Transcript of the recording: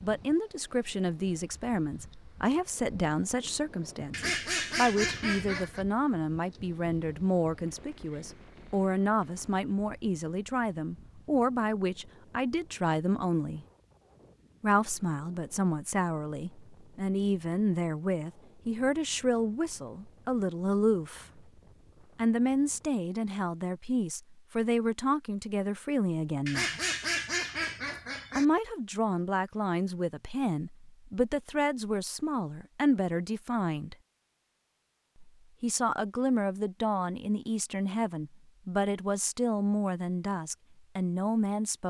But in the description of these experiments, I have set down such circumstances by which either the phenomena might be rendered more conspicuous, or a novice might more easily try them, or by which I did try them only. Ralph smiled, but somewhat sourly, and even therewith he heard a shrill whistle a little aloof. And the men stayed and held their peace, for they were talking together freely again now. I might have drawn black lines with a pen, but the threads were smaller and better defined. He saw a glimmer of the dawn in the eastern heaven, but it was still more than dusk, and no man spoke.